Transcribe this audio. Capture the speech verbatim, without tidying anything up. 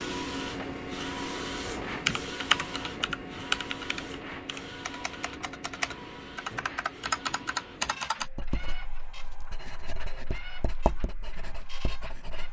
(no speech)